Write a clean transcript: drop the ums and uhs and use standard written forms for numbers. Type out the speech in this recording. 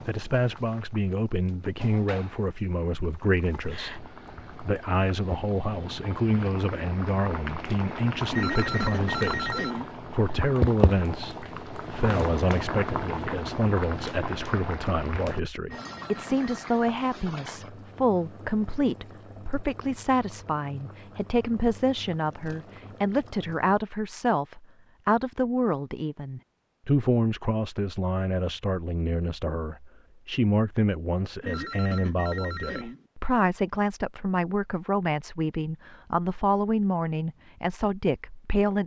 The dispatch box being opened, the king read for a few moments with great interest. The eyes of the whole house, including those of Anne Garland, being anxiously fixed upon his face, for terrible events fell as unexpectedly as thunderbolts at this critical time of our history. It seemed as though a happiness, full, complete, perfectly satisfying, had taken possession of her and lifted her out of herself, out of the world even. Two forms crossed this line at a startling nearness to her. She marked them at once as Anne and Bob Loveday. Price had glanced up from my work of romance weaving on the following morning and saw Dick, pale and